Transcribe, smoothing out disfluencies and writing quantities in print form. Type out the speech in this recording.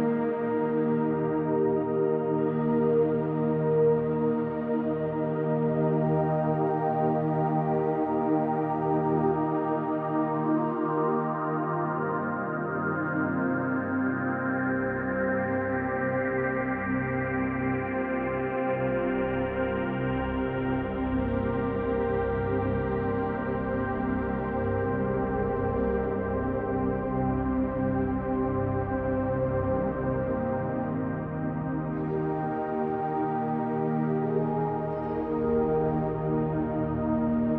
(no speech)